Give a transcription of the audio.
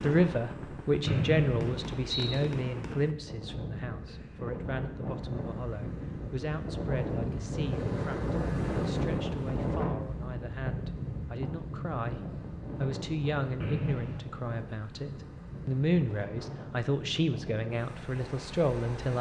The river, which in general was to be seen only in glimpses from the house, for it ran at the bottom of a hollow, was outspread like a sea of front, and stretched away far on either hand. I did not cry. I was too young and ignorant to cry about it. The moon rose. I thought she was going out for a little stroll until